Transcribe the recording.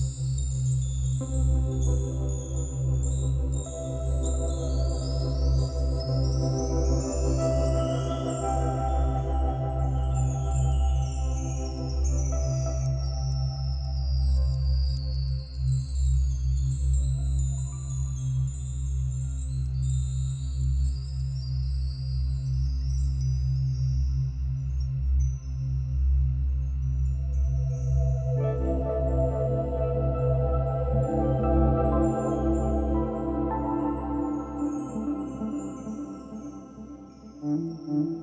(no speech)